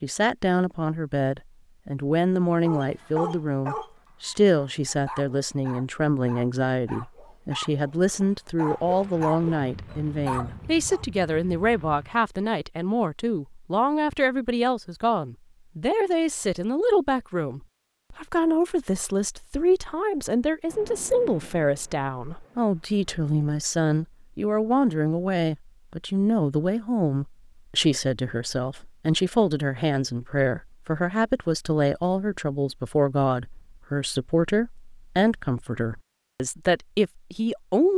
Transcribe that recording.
She sat down upon her bed, and when the morning light filled the room, still she sat there listening in trembling anxiety, as she had listened through all the long night in vain. They sit together in the Rehbock half the night, and more too, long after everybody else has gone. There they sit in the little back room. I've gone over this list 3 times, and there isn't a single Ferris down. Oh, Dieterle, my son, you are wandering away, but you know the way home, she said to herself, and she folded her hands in prayer, for her habit was to lay all her troubles before God, her supporter and comforter. That if he only